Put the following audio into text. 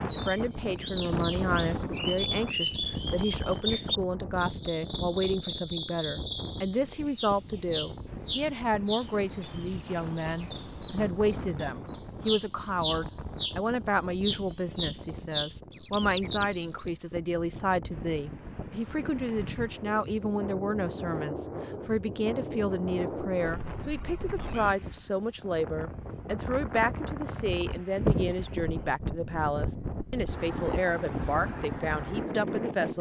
His friend and patron Romanianus was very anxious that he should open a school in Tagaste while waiting for something better, and this he resolved to do. He had had more graces than these young men, and had wasted them. He was a coward. "I went about my usual business," he says, "while my anxiety increased as I daily sighed to thee." He frequented the church now even when there were no sermons, for he began to feel the need of prayer. So he picked up the prize of so much labour, and threw it back into the sea, and then began his journey back to the palace. His faithful Arab embarked; they found heaped up in the vessel